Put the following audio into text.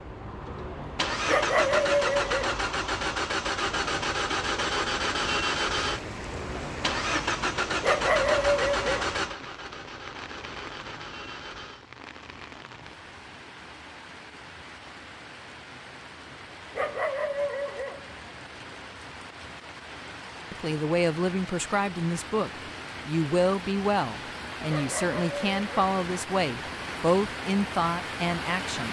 The way of living prescribed in this book. You will be well, and you certainly can follow this way, both in thought and action.